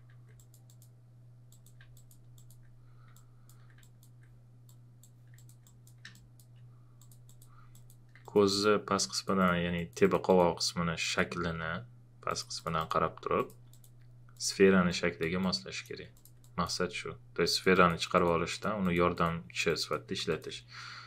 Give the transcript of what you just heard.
Ko'zni past qismidan, ya'ni tepa qovoq qismini shaklini past qismidan qarab turib, sferani shakliga moslash kerak. Maqsad shu. To есть sferani chiqarib olishdan uni yordamchi sifatida ishlatish.